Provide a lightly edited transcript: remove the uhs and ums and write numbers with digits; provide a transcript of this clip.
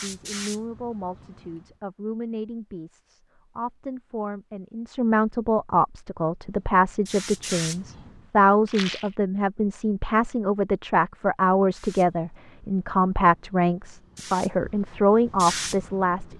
these innumerable multitudes of ruminating beasts often form an insurmountable obstacle to the passage of the trains. Thousands of them have been seen passing over the track for hours together in compact ranks by her, and throwing off this last